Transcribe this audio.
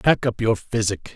Pack up your physic.